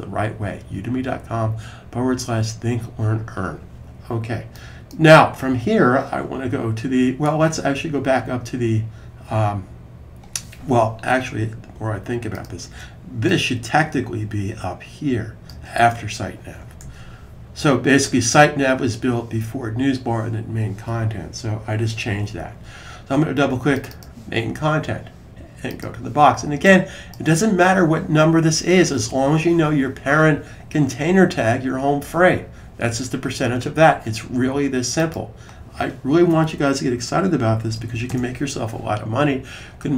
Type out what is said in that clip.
the right way. Udemy.com/think, learn, earn. Okay. Now, from here, I want to go to the, well, let's actually go back up to the, well, actually, the more I think about this, this should technically be up here after SiteNav. So basically, SiteNav was built before Newsbar and then main content. So I just changed that. So I'm going to double click main content and go to the box. And again, it doesn't matter what number this is as long as you know your parent container tag, your home frame. That's just the percentage of that. It's really this simple. I really want you guys to get excited about this because you can make yourself a lot of money.